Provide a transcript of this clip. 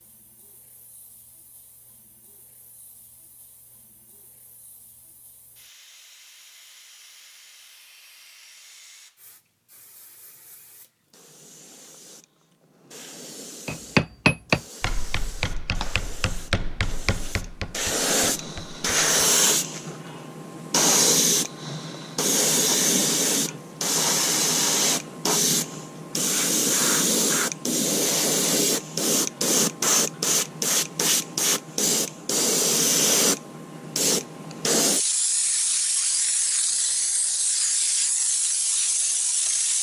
(no speech)